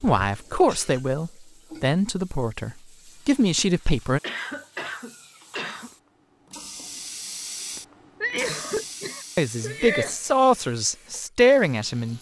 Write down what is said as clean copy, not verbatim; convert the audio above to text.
Why, of course they will. Then to the porter. Give me a sheet of paper. Eyes as big as saucers, staring at him in